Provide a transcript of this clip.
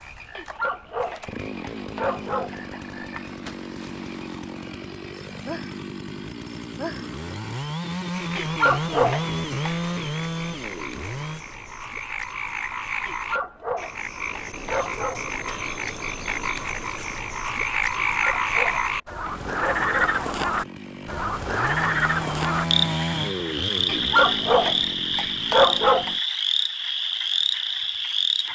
(no speech)